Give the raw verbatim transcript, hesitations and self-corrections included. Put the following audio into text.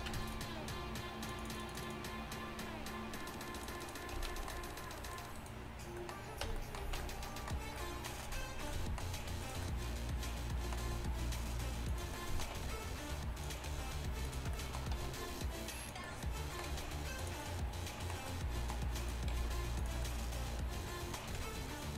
(no speech)